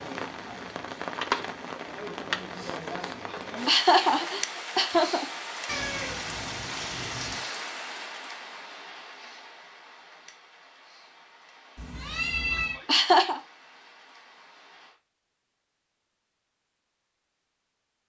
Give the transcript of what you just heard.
(no speech)